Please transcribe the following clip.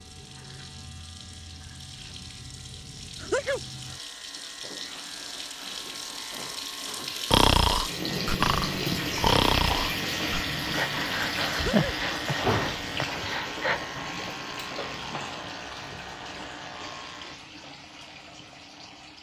(no speech)